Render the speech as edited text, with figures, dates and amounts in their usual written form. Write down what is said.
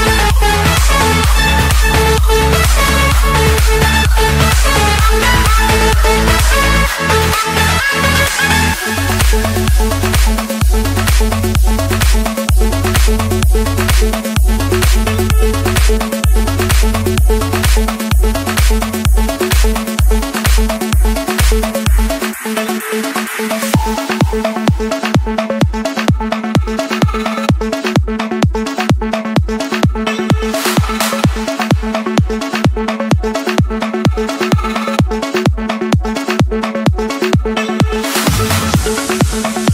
(no speech)